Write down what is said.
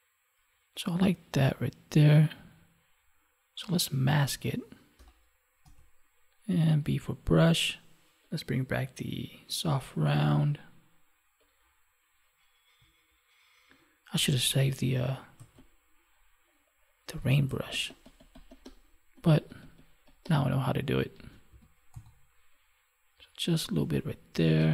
So I like that right there. So let's mask it. And B for brush. Let's bring back the soft round. I should have saved the rain brush, but now I know how to do it. So just a little bit right there.